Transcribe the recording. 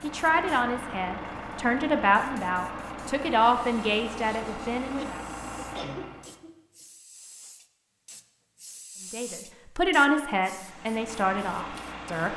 He tried it on his head, turned it about and about, took it off and gazed at it within and without. David put it on his head, and they started off. Dirk